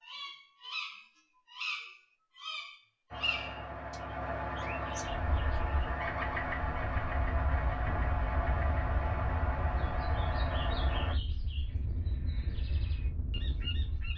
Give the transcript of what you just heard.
(no speech)